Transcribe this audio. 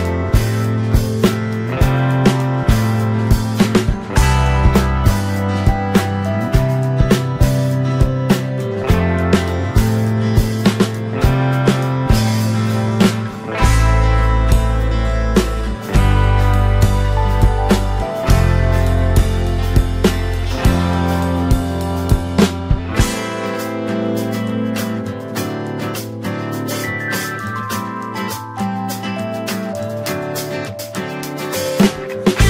(no speech)